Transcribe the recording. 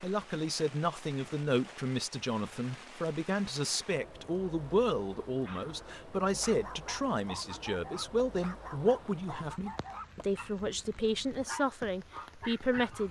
I luckily said nothing of the note from Mr. Jonathan, for I began to suspect all the world almost, but I said to try Mrs. Jervis. Well then, what would you have me? The day from which the patient is suffering be permitted